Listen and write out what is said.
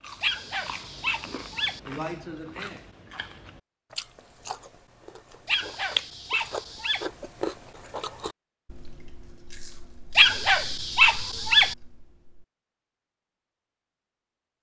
The lights are the man.